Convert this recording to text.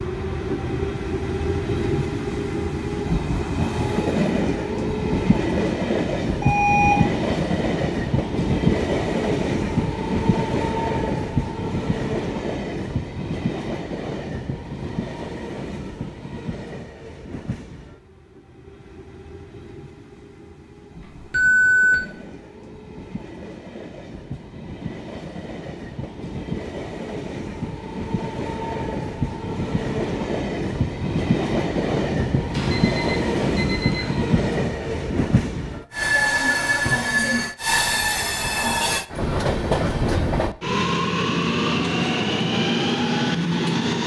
(no speech)